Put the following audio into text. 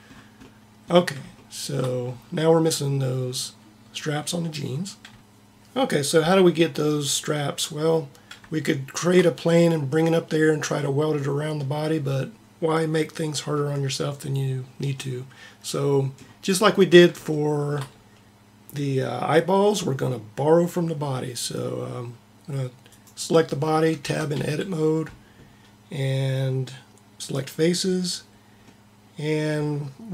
Okay, so now we're missing those straps on the jeans. Okay, so how do we get those straps? Well, we could create a plane and bring it up there and try to weld it around the body, but why make things harder on yourself than you need to? So just like we did for the eyeballs, we're going to borrow from the body. So I'm going to select the body, tab in edit mode, and select faces, and